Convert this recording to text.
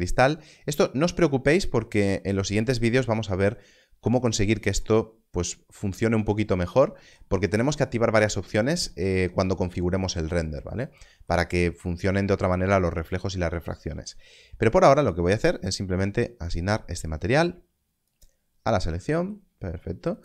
cristal. Esto no os preocupéis porque en los siguientes vídeos vamos a ver cómo conseguir que esto pues funcione un poquito mejor, porque tenemos que activar varias opciones cuando configuremos el render, ¿vale? Para que funcionen de otra manera los reflejos y las refracciones. Pero por ahora lo que voy a hacer es simplemente asignar este material a la selección. Perfecto.